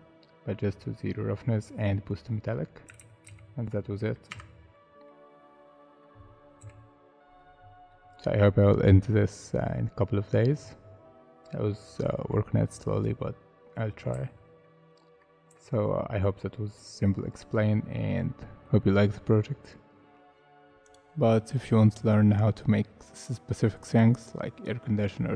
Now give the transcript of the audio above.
by just to the roughness and boost to metallic, and that was it. So I hope I'll end this in a couple of days. I was working it slowly, but I'll try. So I hope that was simple explained, and hope you like the project. But if you want to learn how to make specific things like air conditioners